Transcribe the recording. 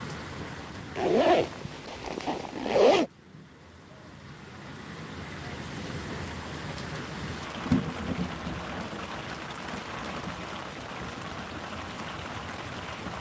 (no speech)